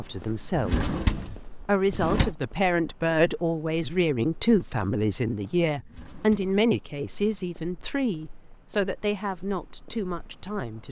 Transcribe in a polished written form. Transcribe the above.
after themselves, a result of the parent bird always rearing 2 families in the year, and in many cases even 3, so that they have not too much time to